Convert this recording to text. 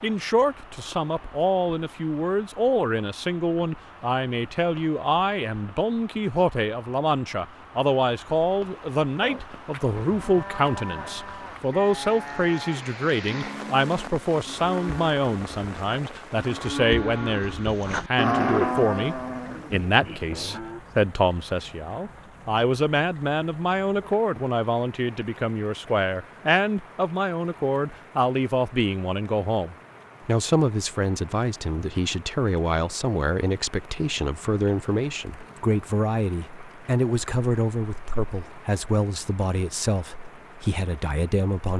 In short, to sum up all in a few words, or in a single one, I may tell you I am Don Quixote of La Mancha, otherwise called the Knight of the Rueful Countenance. For though self-praise is degrading, I must perforce sound my own sometimes, that is to say, when there is no one at hand to do it for me. In that case, said Tom Cecial, I was a madman of my own accord when I volunteered to become your squire, and, of my own accord, I'll leave off being one and go home. Now some of his friends advised him that he should tarry a while somewhere in expectation of further information. Great variety, and it was covered over with purple, as well as the body itself. He had a diadem upon